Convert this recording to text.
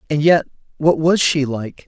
And yet, what was she like?